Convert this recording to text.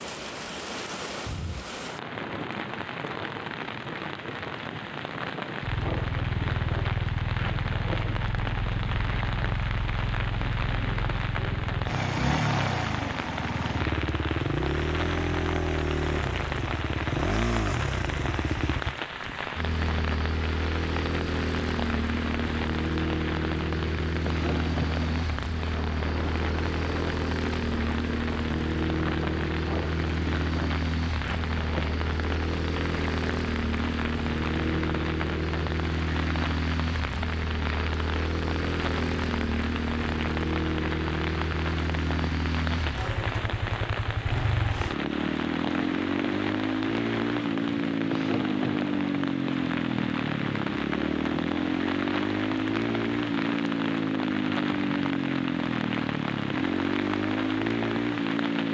(no speech)